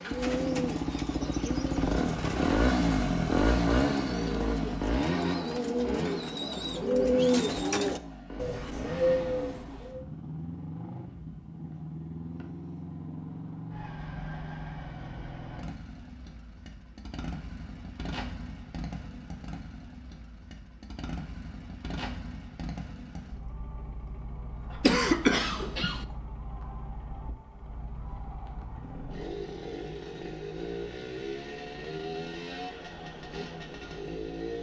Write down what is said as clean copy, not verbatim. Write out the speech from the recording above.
(no speech)